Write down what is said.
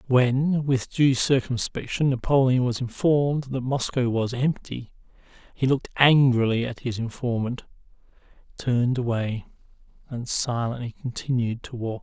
When, with due circumspection, Napoleon was informed that Moscow was empty, he looked angrily at his informant, turned away, and silently continued to walk